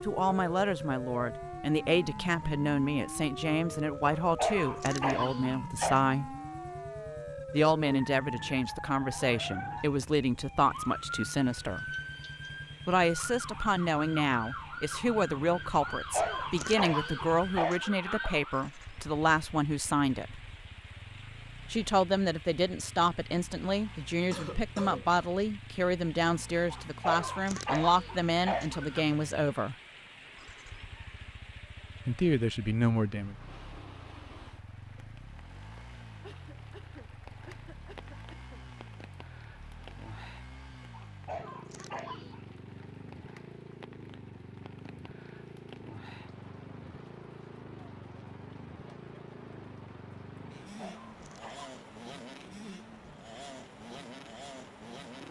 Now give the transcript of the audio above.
To all my letters, my lord, and the aide-de-camp had known me at St. James and at Whitehall, too, added the old man with a sigh. The old man endeavored to change the conversation. It was leading to thoughts much too sinister. What I insist upon knowing now is who are the real culprits, beginning with the girl who originated the paper to the last one who signed it. She told them that if they didn't stop it instantly, the juniors would pick them up bodily, carry them downstairs to the classroom, and lock them in until the game was over. In theory, there should be no more damage.